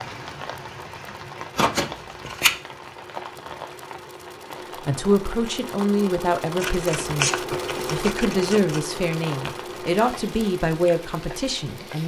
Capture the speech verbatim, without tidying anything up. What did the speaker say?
and to approach it only without ever possessing it, if it could deserve this fair name, it ought to be by way of competition, and